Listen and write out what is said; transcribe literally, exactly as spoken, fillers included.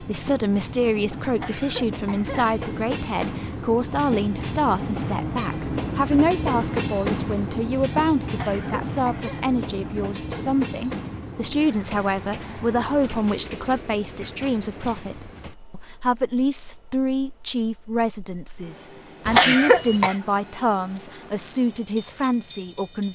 This sudden mysterious croak that issued from inside the great head caused Arline to start and step back. Having no basketball this winter, you were bound to devote that surplus energy of yours to something. The students, however, were the hope on which the club based its dreams of profit. Have at least three chief residences, and he lived in them by turns as suited his fancy or convenience.